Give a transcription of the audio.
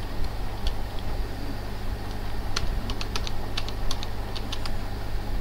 (no speech)